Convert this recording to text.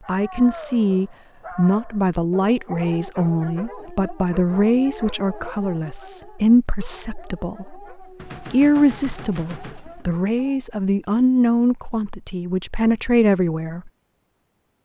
I can see not by the light rays only, but by the rays which are colorless, imperceptible, irresistible, the rays of the unknown quantity which penetrate everywhere.